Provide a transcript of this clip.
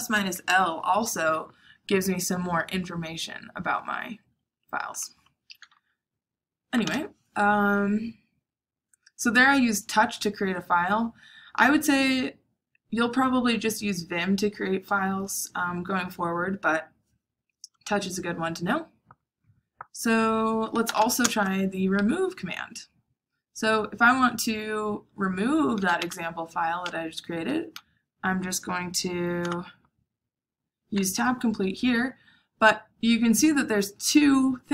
minus L also gives me some more information about my files. Anyway, so there I used touch to create a file. I would say you'll probably just use Vim to create files going forward, but touch is a good one to know. So let's also try the remove command. So if I want to remove that example file that I just created, I'm just going to use tab complete here, but you can see that there's two